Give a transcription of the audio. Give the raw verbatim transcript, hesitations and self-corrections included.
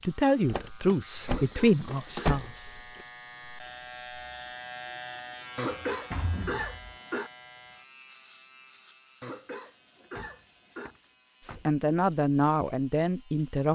to tell you the truth between ourselves. And another now and then interrupt